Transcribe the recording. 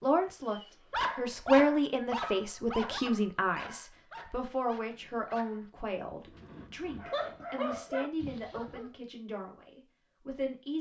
Lawrence looked her squarely in the face with accusing eyes, before which her own quailed. Drink! And was standing in the open kitchen doorway, with an easy